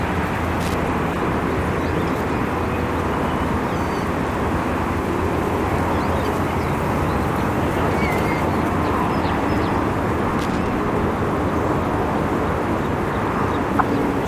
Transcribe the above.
(no speech)